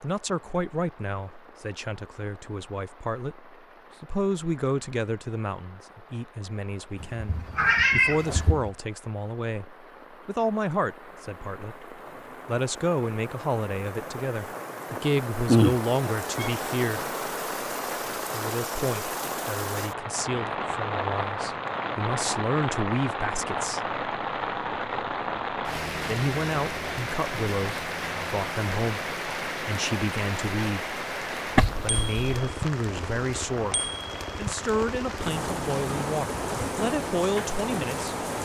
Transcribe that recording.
"The nuts are quite ripe now," said Chanticleer to his wife Partlet. "Suppose we go together to the mountains and eat as many as we can, before the squirrel takes them all away." "With all my heart," said Partlet. "Let us go and make a holiday of it together." Gig was no longer to be feared. The little point had already concealed it from our eyes. "We must learn to weave baskets." Then he went out and cut willows and brought them home, and she began to weave. But it made her fingers very sore, and stirred in a pint of boiling water. Let it boil 20 minutes,